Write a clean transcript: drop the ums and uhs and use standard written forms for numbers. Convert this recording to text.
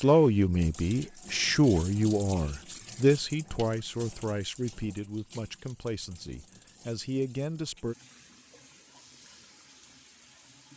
Slow you may be, sure you are. This he twice or thrice repeated with much complacency, as he again dispersed